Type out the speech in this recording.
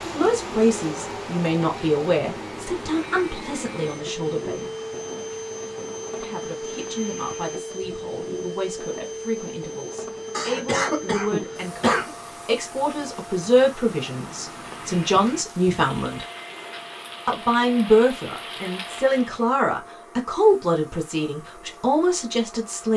Most places, you may not be aware, sit down unpleasantly on the shoulder blade. The habit of hitching them up by the sleeve hole of the waistcoat at frequent intervals. Able, Woodward and Co. Exporters of preserved provisions. St. John's, Newfoundland. Buying Bertha and selling Clara, a cold-blooded proceeding which almost suggested slavery.